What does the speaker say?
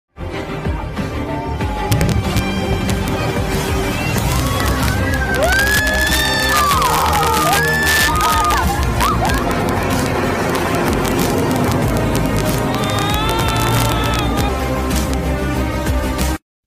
(no speech)